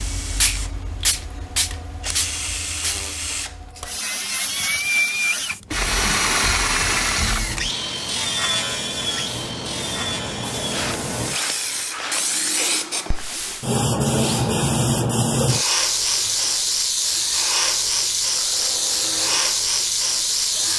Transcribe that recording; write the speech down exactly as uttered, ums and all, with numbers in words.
(no speech)